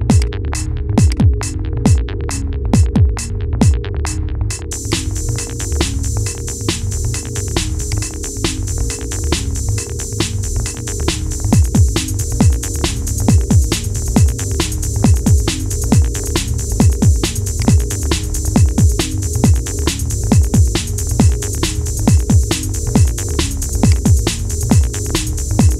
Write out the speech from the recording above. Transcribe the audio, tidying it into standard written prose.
(no speech)